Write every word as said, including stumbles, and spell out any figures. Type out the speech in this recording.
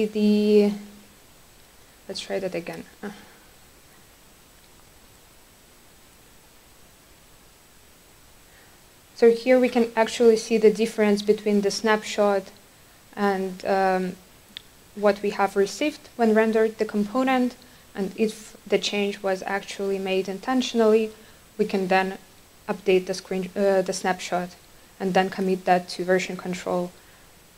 the, let's try that again. Uh. So here we can actually see the difference between the snapshot and um, what we have received when rendered the component, and if the change was actually made intentionally, we can then update the screen, uh, the snapshot, and then commit that to version control